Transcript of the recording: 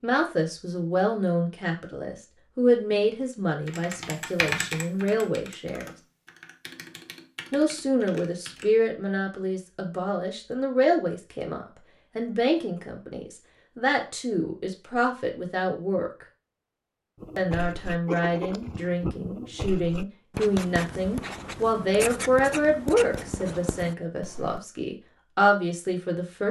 Malthus was a well-known capitalist who had made his money by speculation in railway shares. No sooner were the spirit monopolies abolished than the railways came up, and banking companies. That, too, is profit without work. Spend our time riding, drinking, shooting, doing nothing, while they are forever at work, said Vasenka Veslovsky, obviously for the first